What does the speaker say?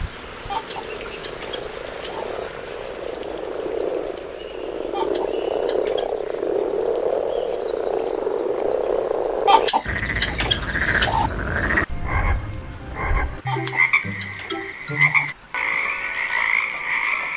(no speech)